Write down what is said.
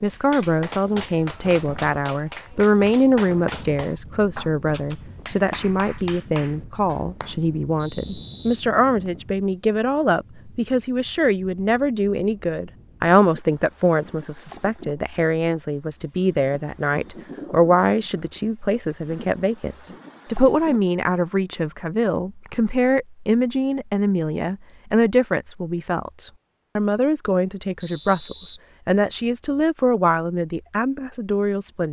Miss Scarborough seldom came to table at that hour, but remained in a room upstairs, close to her brother, so that she might be within call should he be wanted. "Mr. Armitage bade me give it all up, because he was sure you would never do any good." I almost think that Florence must have suspected that Harry Annesley was to be there that night, or why should the 2 places have been kept vacant? To put what I mean out of reach of cavil, compare Imogen and Amelia, and the difference will be felt. Her mother is going to take her to Brussels, and that she is to live for a while amid the ambassadorial splendor